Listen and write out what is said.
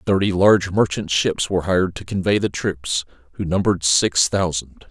30 large merchant ships were hired to convey the troops, who numbered 6,000.